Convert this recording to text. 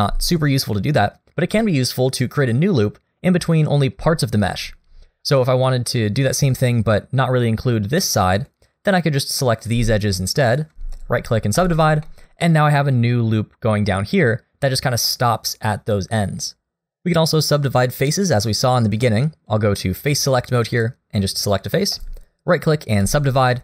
Not super useful to do that, but it can be useful to create a new loop in between only parts of the mesh. So if I wanted to do that same thing but not really include this side, then I could just select these edges instead, right-click and subdivide, and now I have a new loop going down here that just kind of stops at those ends. We can also subdivide faces as we saw in the beginning. I'll go to face select mode here and just select a face, right-click and subdivide,